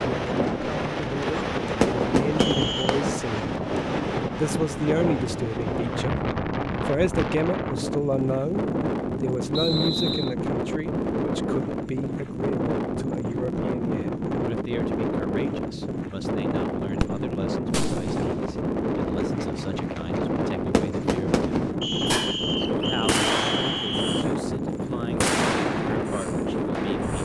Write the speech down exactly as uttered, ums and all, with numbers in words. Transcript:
This was the only disturbing feature, for as the gamut was still unknown, there was no music in the country which could be agreeable to a European ear. But if they are to be courageous, must they not learn other lessons besides these, and lessons of such a kind as would take away the fear of them? How, if you sit flying her part, she will make me